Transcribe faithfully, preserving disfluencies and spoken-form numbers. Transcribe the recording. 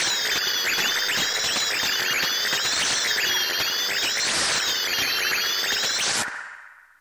(no speech)